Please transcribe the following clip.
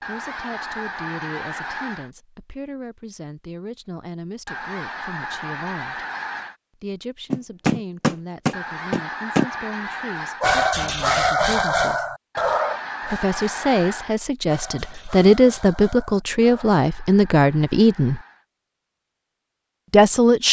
Those attached to a deity as attendants appear to represent the original animistic group from which he evolved. The Egyptians obtained from that sacred land incense-bearing trees for their magical fragrances. Professor Sayce has suggested that it is the biblical tree of life in the Garden of Eden. Desolate